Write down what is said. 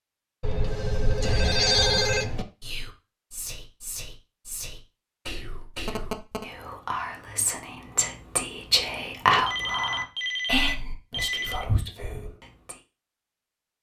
are listening to DJ Outlaw in Mystery Follows the Food.